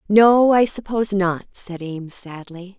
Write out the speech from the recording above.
"No, I suppose not," said Ames sadly.